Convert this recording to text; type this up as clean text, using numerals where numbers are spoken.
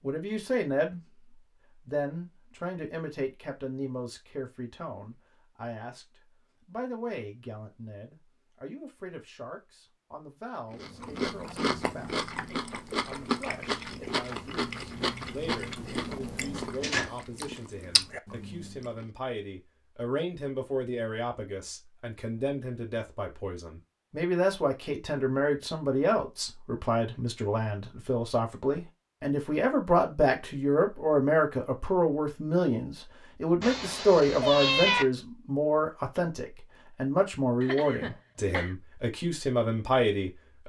Whatever you say, Ned. Then, trying to imitate Captain Nemo's carefree tone, I asked, "By the way, gallant Ned, are you afraid of sharks? On the valves, it curls its fast. On the flesh, it lies loose." Later, with Greece raised opposition to him, accused him of impiety, arraigned him before the Areopagus, and condemned him to death by poison. "Maybe that's why Kate Tender married somebody else," replied Mr. Land philosophically. "And if we ever brought back to Europe or America a pearl worth millions, it would make the story of our adventures more authentic and much more rewarding." To him, accused him of impiety,